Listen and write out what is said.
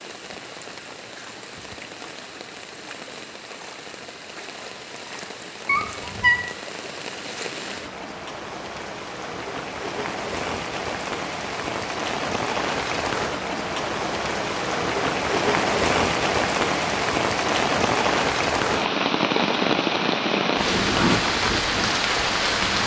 (no speech)